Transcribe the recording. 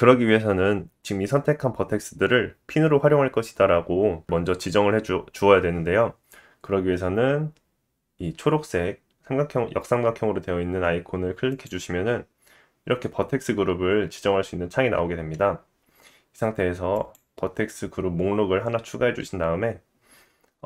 그러기 위해서는 지금 이 선택한 버텍스들을 핀으로 활용할 것이다 라고 먼저 지정을 해 주어야 되는데요. 그러기 위해서는 이 초록색 역삼각형으로 되어 있는 아이콘을 클릭해 주시면은 이렇게 버텍스 그룹을 지정할 수 있는 창이 나오게 됩니다. 이 상태에서 버텍스 그룹 목록을 하나 추가해 주신 다음에